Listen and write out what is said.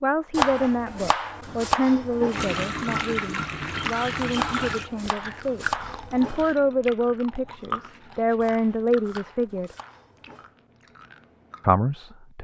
Whiles he read in that book, or turned the leaves over, not reading, whiles he went into the chamber of estate, and pored over the woven pictures, there wherein the lady was figured. Commerce,